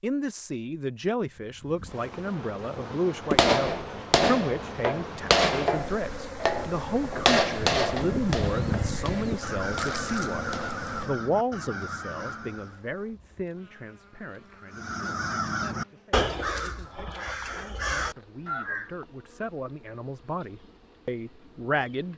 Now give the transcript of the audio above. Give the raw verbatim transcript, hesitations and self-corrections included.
In the sea, the jellyfish looks like an umbrella of bluish-white jelly, from which hang tentacles and threads. The whole creature is little more than so many cells of seawater, the walls of the cells being a very thin, transparent kind of film. That is to say, they can pick up tiny specks of weed or dirt which settle on the animal's body. A ragged,